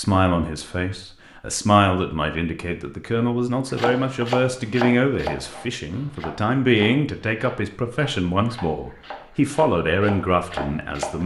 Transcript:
smile on his face, a smile that might indicate that the Colonel was not so very much averse to giving over his fishing for the time being to take up his profession once more. He followed Aaron Grafton as the